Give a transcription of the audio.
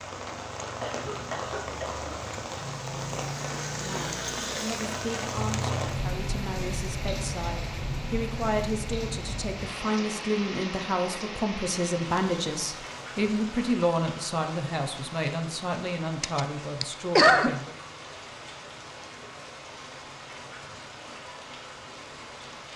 Amid his big armchair carried to Marius's bedside, he required his daughter to take the finest linen in the house for compresses and bandages. Even the pretty lawn at the side of the house was made unsightly and untidy by the straw cutting.